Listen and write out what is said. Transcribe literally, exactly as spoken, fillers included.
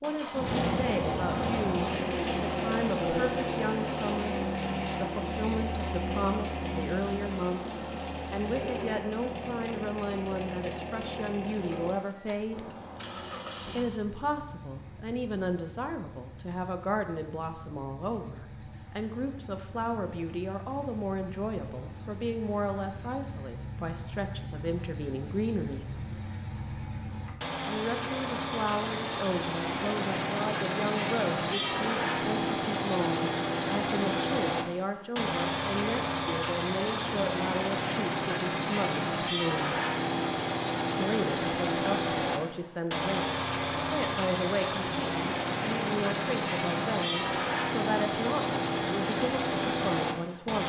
What is what to say about you in a time of perfect young summer, the fulfillment of the promise of the earlier months, and with as yet no sign to remind one that its fresh young beauty will ever fade? It is impossible, and even undesirable, to have a garden in blossom all over, and groups of flower beauty are all the more enjoyable for being more or less isolated by stretches of intervening greenery. The refuge of flowers over those of rods of young growth fifteen to twenty feet long. As they mature, they arch over, and next year their many short lateral shoots will be smothered with bloom. During it, the house flower to send away. Plant dies away completely, leaving no trace of our bone, so that if not, we will begin to find what is wanted.